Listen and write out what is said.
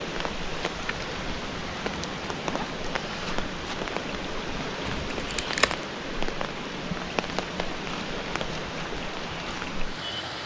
(no speech)